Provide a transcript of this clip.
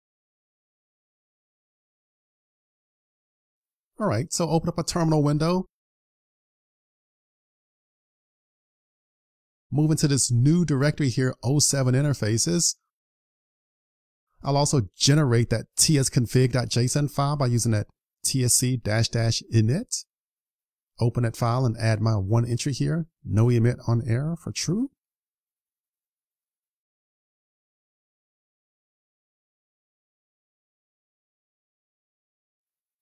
All right, so open up a terminal window. Move into this new directory here, 07 interfaces. I'll also generate that tsconfig.json file by using that tsc-init. Open that file and add my one entry here, no emit on error for true.